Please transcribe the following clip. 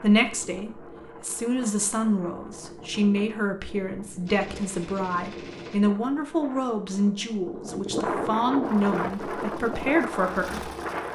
The next day, as soon as the sun rose, she made her appearance, decked as a bride, in the wonderful robes and jewels which the fond gnome had prepared for her.